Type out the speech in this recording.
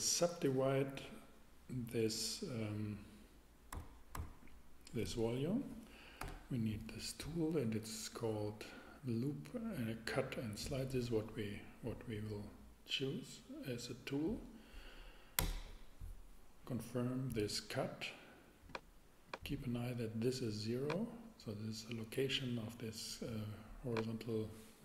subdivide this this volume. We need this tool, and it's called loop and cut and slide. This is what we will choose as a tool. Confirm this cut. Keep an eye that this is 0, so this is the location of this horizontal